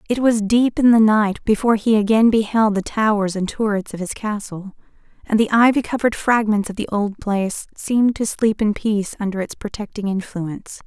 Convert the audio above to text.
It was deep in the night before he again beheld the towers and turrets of his castle, and the ivy-covered fragments of the old place seemed to sleep in peace under its protecting influence.